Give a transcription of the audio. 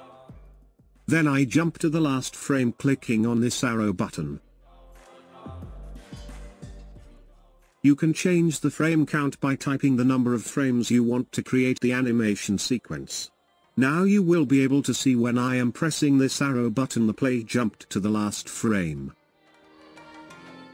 Then I jump to the last frame clicking on this arrow button. You can change the frame count by typing the number of frames you want to create the animation sequence. Now you will be able to see when I am pressing this arrow button the play jumped to the last frame.